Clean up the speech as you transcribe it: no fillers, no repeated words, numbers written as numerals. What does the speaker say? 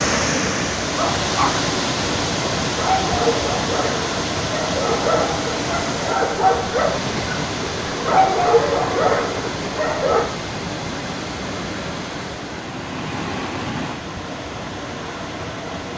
(no speech)